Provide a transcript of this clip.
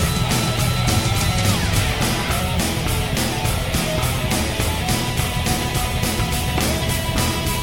(no speech)